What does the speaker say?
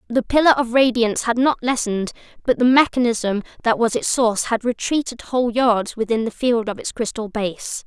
The pillar of radiance had not lessened, but the mechanism that was its source had retreated whole yards within the field of its crystal base.